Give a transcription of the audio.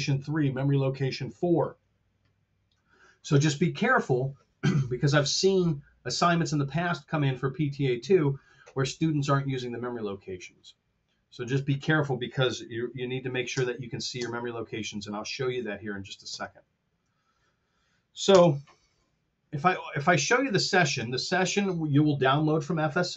3, memory location 4. So just be careful, because I've seen assignments in the past come in for PTA2 where students aren't using the memory locations. So just be careful, because you need to make sure that you can see your memory locations, and I'll show you that here in just a second. So if I show you the session you will download from FSL.